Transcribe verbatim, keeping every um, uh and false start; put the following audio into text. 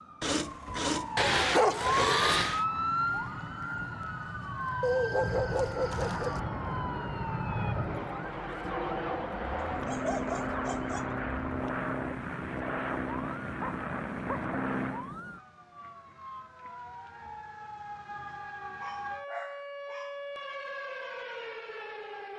(no speech)